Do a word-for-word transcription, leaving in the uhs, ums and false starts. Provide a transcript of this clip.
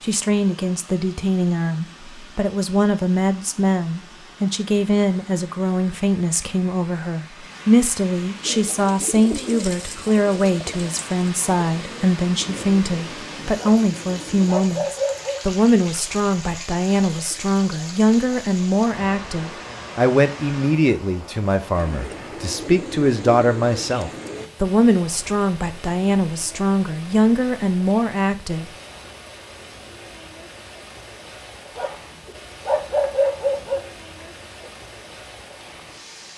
She strained against the detaining arm, but it was one of Ahmed's men, and she gave in as a growing faintness came over her. Mistily, she saw Saint Hubert clear a way to his friend's side, and then she fainted, but only for a few moments. The woman was strong, but Diana was stronger, younger, and more active. I went immediately to my farmer to speak to his daughter myself. The woman was strong, but Diana was stronger, younger, and more active.